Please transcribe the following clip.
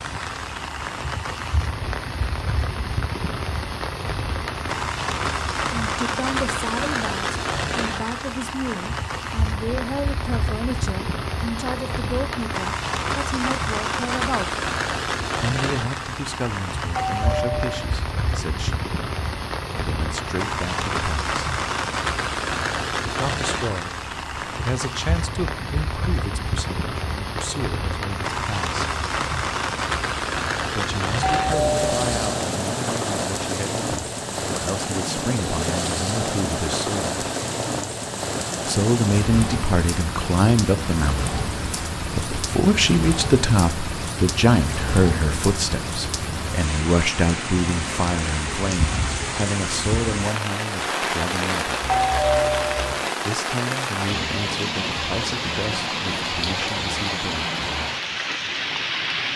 He found a saddlebag in the back of his mule and gave her with her furniture in charge of the boatmaker that he might walk her about. "And you will have to do scullions work and wash up dishes," said she. They went straight back to the house. Without destroyed, it has a chance to improve its percentage when the pursuer has made its pass. But she must be careful to cry out when the enemy knows what she had done, or else he would spring upon her with no proof of his sword. So the maiden departed and climbed up the mountain. But before she reached the top, the giant heard her footsteps, and he rushed out breathing fire and flame, having a sword in one hand and a dragon in the other. This time the maiden answered that the price of the dress was the permission to see the bride.